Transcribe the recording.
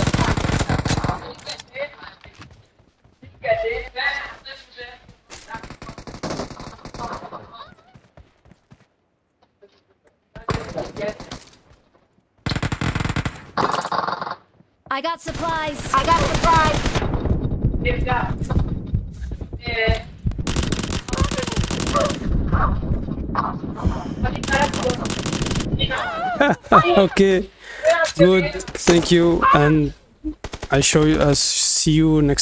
I got supplies. Okay, good, thank you, and I see you next